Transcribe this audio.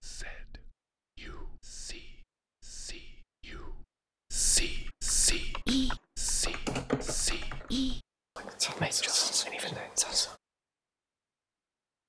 It's amazing. Even though it sounds